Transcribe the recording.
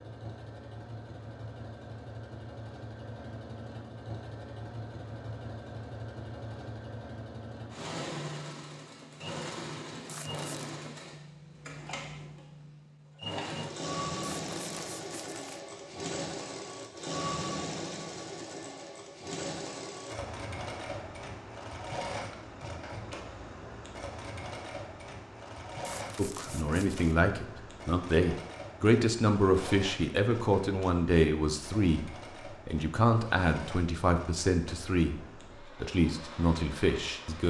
Nor anything like it, not they. Greatest number of fish he ever caught in one day was 3, and you can't add 25% to 3, at least not in fish.